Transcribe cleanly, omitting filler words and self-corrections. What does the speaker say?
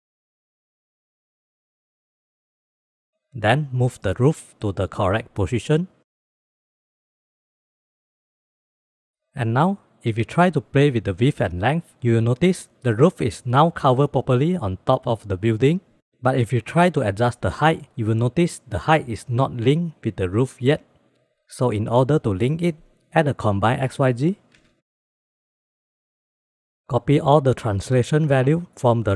Then move the roof to the correct position. And now, if you try to play with the width and length, you will notice the roof is now covered properly on top of the building. But if you try to adjust the height, you will notice the height is not linked with the roof yet. So in order to link it, add a combine XYZ. Copy all the translation value from the